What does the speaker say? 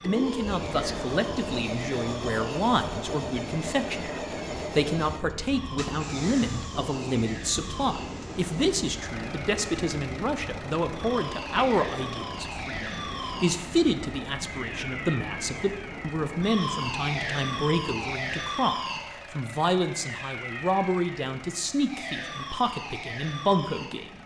Men cannot thus collectively enjoy rare wines or good confectionery. They cannot partake without limit of a limited supply. If this is true, the despotism in Russia, though abhorrent to our ideals of freedom, is fitted to the aspiration of the mass of the number of men from time to time break over into crime, from violence and highway robbery down to sneak thief and pocket picking and bunco game.